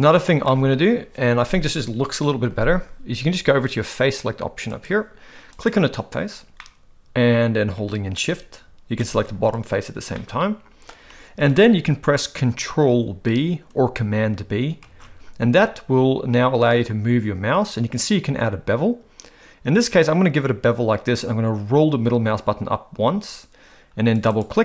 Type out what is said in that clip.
Another thing I'm going to do, and I think this just looks a little bit better, is you can just go over to your face select option up here, click on the top face, and then holding in Shift, you can select the bottom face at the same time. And then you can press Control B or Command B, and that will now allow you to move your mouse, and you can see you can add a bevel. In this case, I'm going to give it a bevel like this, and I'm going to roll the middle mouse button up once, and then double click.